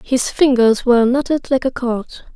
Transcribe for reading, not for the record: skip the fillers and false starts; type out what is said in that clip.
His fingers were knotted like a cord.